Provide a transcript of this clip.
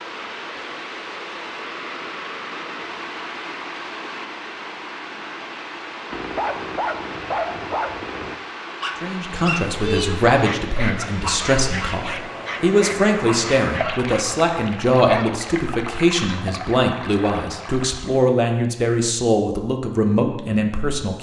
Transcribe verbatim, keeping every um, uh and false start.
Strange contrast with his ravaged appearance and distressing cough. He was frankly staring, with a slackened jaw and with stupefaction in his blank blue eyes, to explore Lanyard's very soul with a look of remote and impersonal